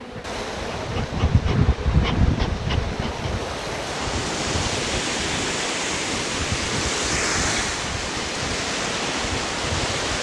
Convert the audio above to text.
(no speech)